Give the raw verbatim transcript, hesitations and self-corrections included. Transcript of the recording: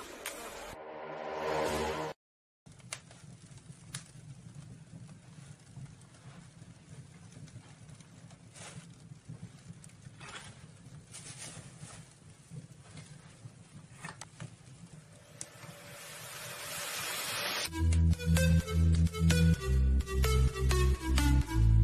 (no speech)